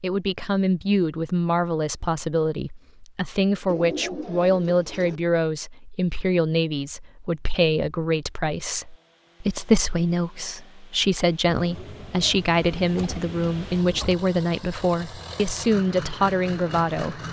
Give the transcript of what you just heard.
it would become imbued with marvelous possibility, a thing for which royal military bureaus, imperial navies, would pay a great price. "It's this way, Noakes," she said gently, as she guided him into the room in which they were the night before. He assumed a tottering bravado,